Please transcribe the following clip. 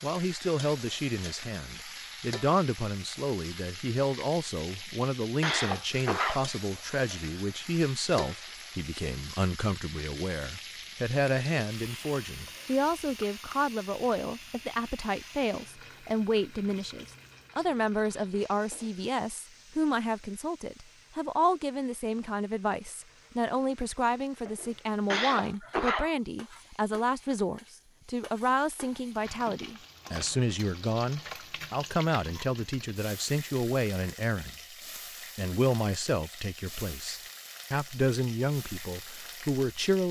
While he still held the sheet in his hand, it dawned upon him slowly that he held also one of the links in a chain of possible tragedy which he himself, he became uncomfortably aware, had a hand in forging. We also give cod liver oil if the appetite fails and weight diminishes. Other members of the RCVS, whom I have consulted, have all given the same kind of advice, not only prescribing for the sick animal wine, but brandy as a last resort to arouse sinking vitality. As soon as you are gone, I'll come out and tell the teacher that I've sent you away on an errand, and will myself take your place. Half-dozen young people who were cheerily